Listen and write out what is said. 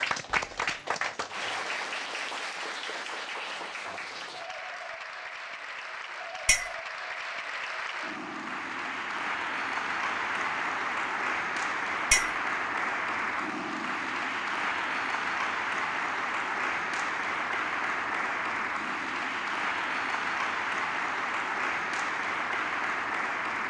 (no speech)